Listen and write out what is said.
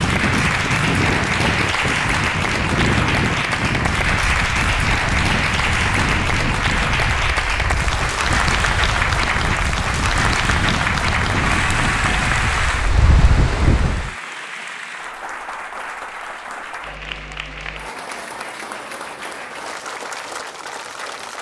(no speech)